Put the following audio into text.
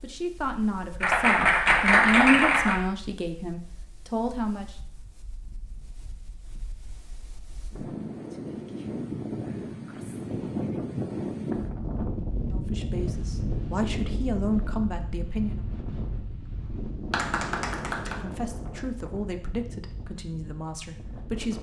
But she thought not of herself, and the animated smile she gave him told how much selfish basis. Why should he alone combat the opinion of confess the truth of all they predicted, continued the master, but she's